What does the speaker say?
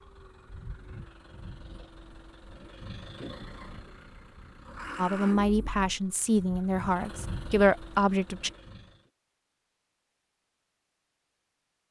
Of a mighty passion seething in their hearts, particular object of